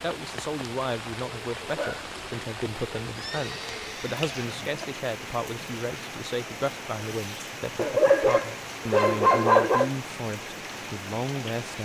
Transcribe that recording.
Doubtless the soldiers' wives would not have worked better than to have been put under his hand, but the husbands scarcely cared to part with a few rags for the sake of gratifying the whims of their prophetic partner. And they remained only a beam for it, with long rest